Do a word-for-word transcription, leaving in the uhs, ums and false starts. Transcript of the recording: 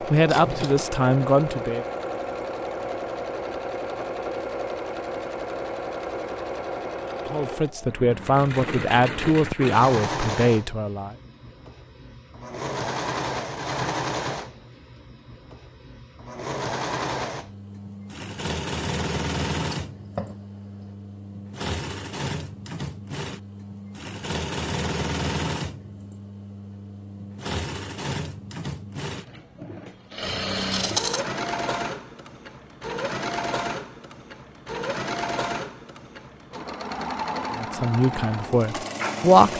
We had up to this time gone to bed. I told Fritz that we had found what would add two or three hours per day to our life. Some new kind of work. Walk